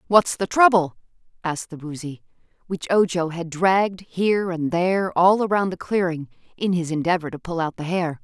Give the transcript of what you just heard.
"What's the trouble?" asked the Woozy, which Ojo had dragged here and there all around the clearing in his endeavor to pull out the hair.